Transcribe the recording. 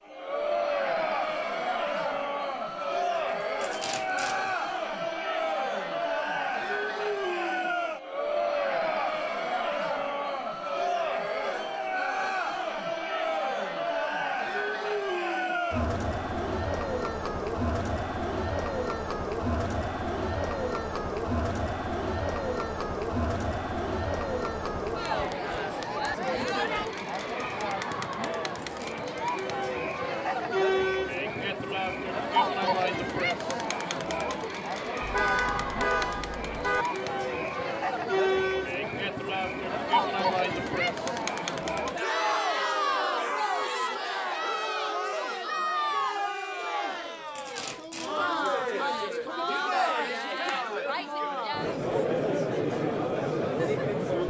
(no speech)